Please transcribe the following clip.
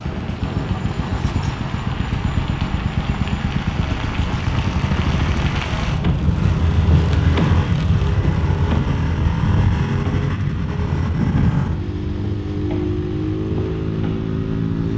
(no speech)